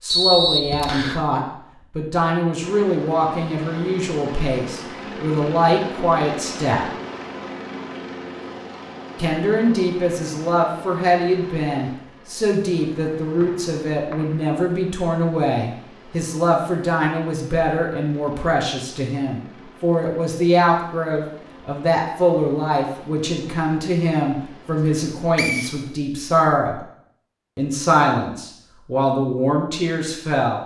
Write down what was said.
Slowly, Adam thought, but Dinah was really walking at her usual pace, with a light, quiet step. Tender and deep as his love for Hetty had been, so deep that the roots of it would never be torn away, his love for Dinah was better and more precious to him, for it was the outgrowth of that fuller life which had come to him from his acquaintance with deep sorrow. In silence, while the warm tears fell,